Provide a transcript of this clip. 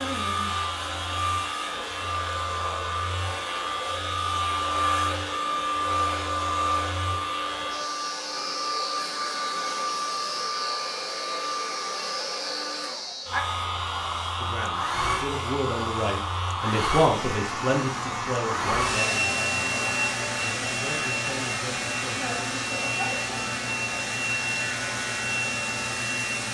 Wood on the right, and they swamp, but they blended to flow right down.